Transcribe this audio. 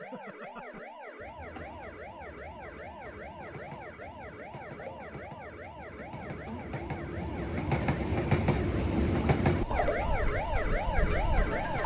(no speech)